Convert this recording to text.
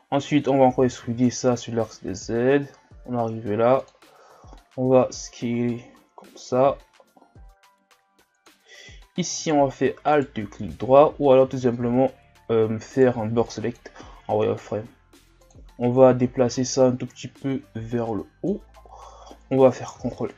Ensuite, on va encore extruder ça sur l'axe des Z. On va arriver là. On va scaler comme ça. Ici, on va faire Alt clic droit ou alors tout simplement faire un Burst Select en wireframe. On va déplacer ça un tout petit peu vers le haut. On va faire CTRL